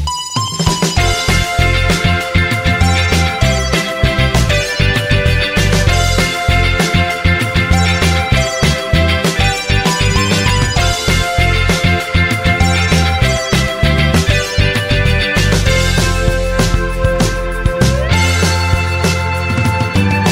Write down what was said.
(no speech)